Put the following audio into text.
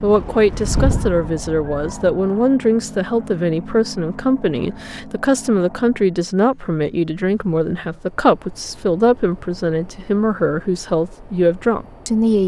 But what quite disgusted our visitor was that when one drinks the health of any person in company, the custom of the country does not permit you to drink more than half the cup, which is filled up and presented to him or her whose health you have drunk.